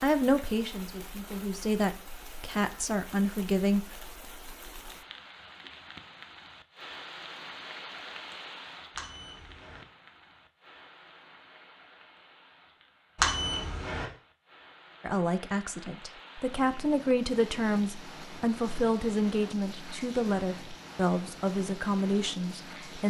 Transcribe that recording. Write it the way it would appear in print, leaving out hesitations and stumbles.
I have no patience with people who say that cats are unforgiving. A like accident. The captain agreed to the terms and fulfilled his engagement to the letter of his accommodations in